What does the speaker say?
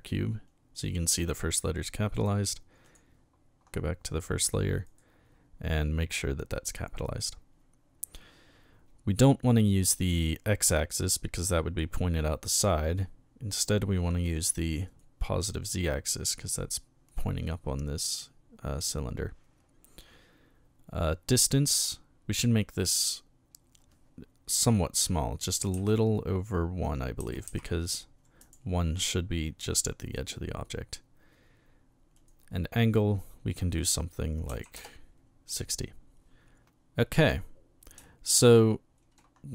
cube so you can see the first letters capitalized. Go back to the first layer and make sure that that's capitalized. We don't want to use the x-axis because that would be pointed out the side. Instead, we want to use the positive z-axis because that's pointing up on this cylinder. Distance, we should make this somewhat small, just a little over 1, I believe, because 1 should be just at the edge of the object. And angle, we can do something like 60. Okay, so